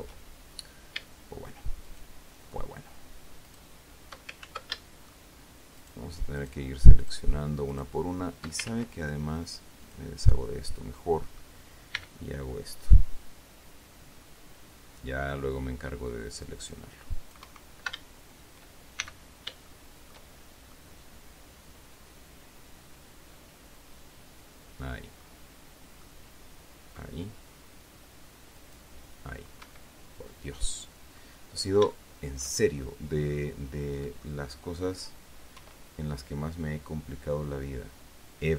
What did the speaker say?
Pues bueno. Vamos a tener que ir seleccionando una por una. Y sabe que además me deshago de esto mejor y hago esto. Ya luego me encargo de deseleccionarlo. Ahí. Por Dios. Ha sido en serio de las cosas en las que más me he complicado la vida.